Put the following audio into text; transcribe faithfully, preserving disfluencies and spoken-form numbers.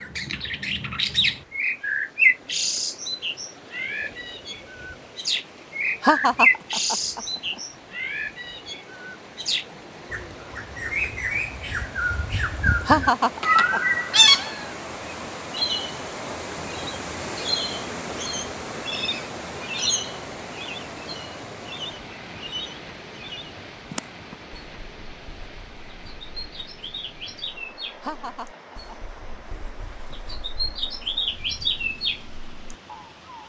(no speech)